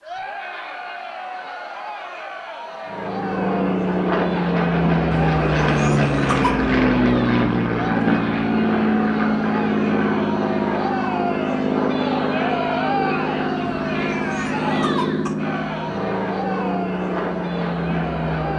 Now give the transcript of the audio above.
(no speech)